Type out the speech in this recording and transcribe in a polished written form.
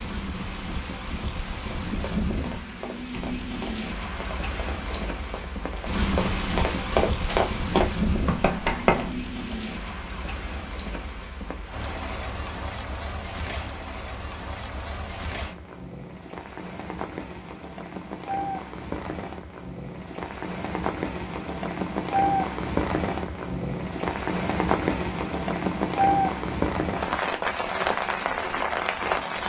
(no speech)